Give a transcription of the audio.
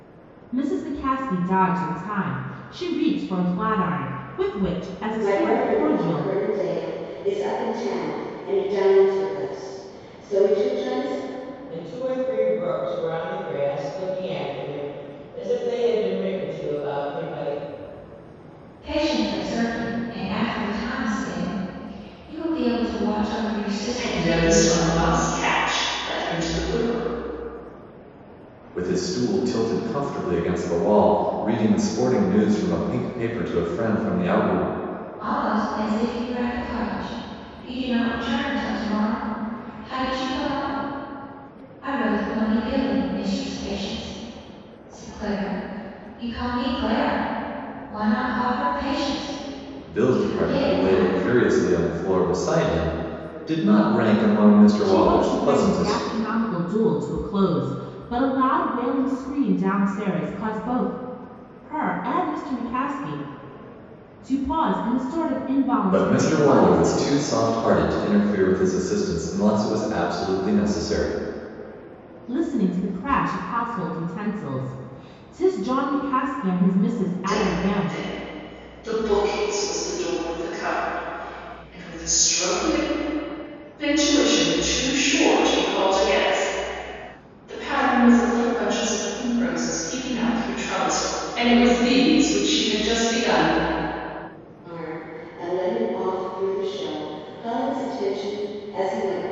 Mrs. McCaskey dodged in time. She reached for a flat iron, with which, as a sort of cordial, Dale is up in town, and he dines with us. So would you join us? The 2 or 3 Brooks were on the grass, looking after him, as if they had been written to about him by patient observing, and after the time scale, you will be able to watch over your sister. Take notice from the bus couch led into the blue room. With his stool tilted comfortably against the wall, reading the sporting news from a pink paper to a friend from the outroom. Almost as if you were at the cottage. You do not return until tomorrow. How did you come on? I wrote the pony Billy, Mistress Patience, said Clara. You call me Clara. Why not call her Patience? Bill's department, who lay curiously on the floor beside him, did not rank among Mr. Waller's pleasantest. She astronomical duel to a close, but a loud wailing scream downstairs caused both her and Mr. McCaskey to pause in a sort of involuntary. But Mr. Waller was too soft-hearted to interfere with his assistance unless it was absolutely necessary. Listening to the crash of household utensils, 'tis John McCaskey and his missus at it again. The bookcase was the door of the cupboard, and with a stroke of intuition too short, he called a yes. The pattern was of little bunches of pink roses peeping out through trellis, and it was these which she had just begun. And letting off through the shell, caught his attention as he went